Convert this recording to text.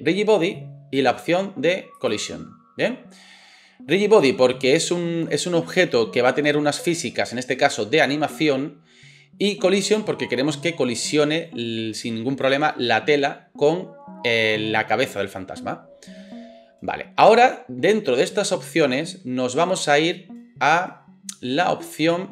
Rigid Body y la opción de Collision. ¿Bien? Rigid Body porque es un objeto que va a tener unas físicas, en este caso de animación, y Collision porque queremos que colisione sin ningún problema la tela con la cabeza del fantasma. Vale, ahora dentro de estas opciones nos vamos a ir a la opción